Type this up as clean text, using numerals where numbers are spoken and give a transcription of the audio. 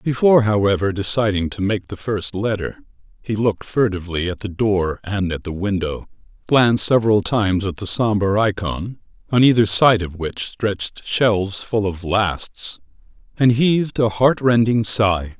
Before, however, deciding to make the first letter, he looked furtively at the door and at the window, glanced several times at the somber icon, on either side of which stretched shelves full of lasts, and heaved a heart-rending sigh.